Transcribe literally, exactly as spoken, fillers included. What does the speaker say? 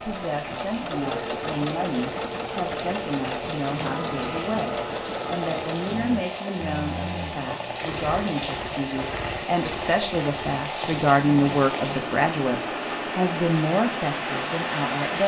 possess sense enough to gain money, have sense enough to know how to give it away, and that the mere making known of the facts regarding Tuskegee, and especially the facts regarding the work of the graduates, has been more effective than outright